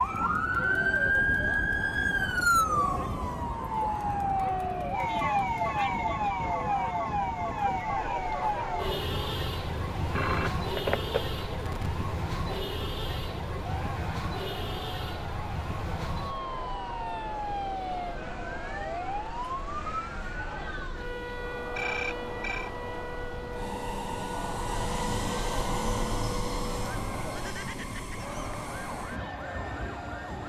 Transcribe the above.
(no speech)